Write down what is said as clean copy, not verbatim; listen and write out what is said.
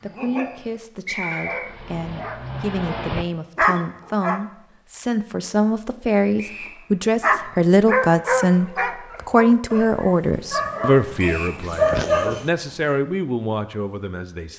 The queen kissed the child, and, giving it the name of Tum Thumb, sent for some of the fairies, who dressed her little godson according to her orders. Never fear, replied Belle. If necessary, we will watch over them as they